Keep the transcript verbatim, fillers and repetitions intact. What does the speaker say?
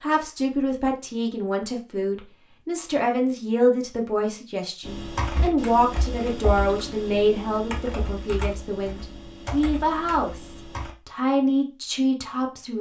Half stupid with fatigue and want of food, Mister Evans yielded to the boy's suggestion, and walked near the door which the maid held with difficulty against the wind. "We've a house. Tiny tree tops